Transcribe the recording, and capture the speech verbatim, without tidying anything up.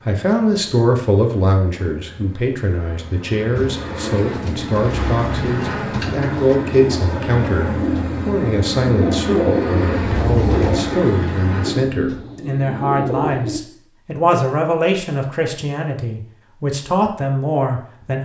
I found this store full of loungers who patronized the chairs, soap and starch boxes, back-roll kits on the counter, forming a silent circle around a tall stove in the center. In their hard lives, it was a revelation of Christianity, which taught them more than